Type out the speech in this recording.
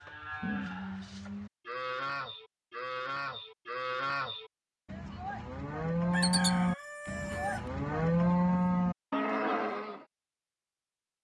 (no speech)